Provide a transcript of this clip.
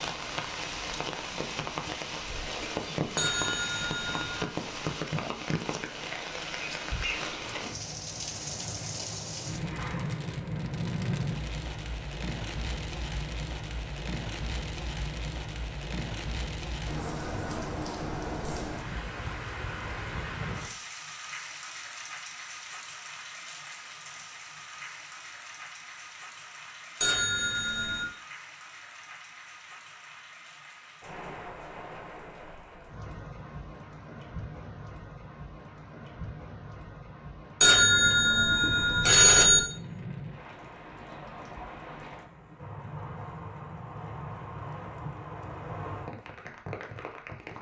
(no speech)